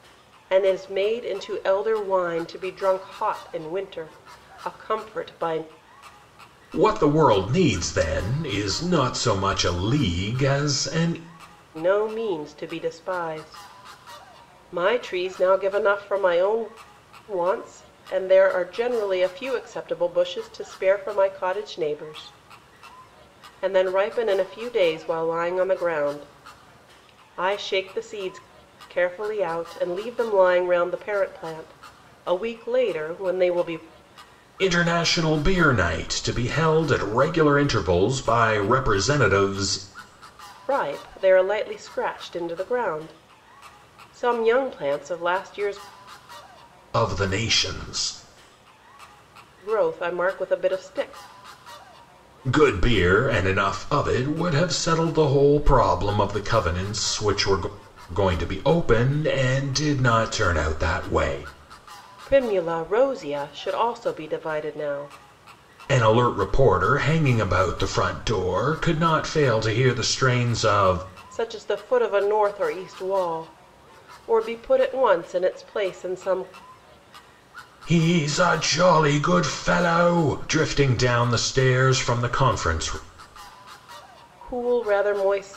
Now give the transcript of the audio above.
and is made into elder wine to be drunk hot in winter, a comfort by... What the world needs, then, is not so much a league as an... No means to be despised. My trees now give enough for my own wants, and there are generally a few acceptable bushes to spare for my cottage neighbors, and then ripen in a few days while lying on the ground. I shake the seeds carefully out and leave them lying round the parent plant. A week later, when they will be... International Beer Night, to be held at regular intervals by representatives... Ripe, they are lightly scratched into the ground. Some young plants of last year's... Of the nation's... growth I mark with a bit of stick. Good beer, and enough of it, would have settled the whole problem of the covenants which were going to be opened, and did not turn out that way. Primula rosea should also be divided now. An alert reporter hanging about the front door could not fail to hear the strains of... such as the foot of a north or east wall, or be put at once in its place in some... He's a jolly good fellow, drifting down the stairs from the conference room. Cool, rather moist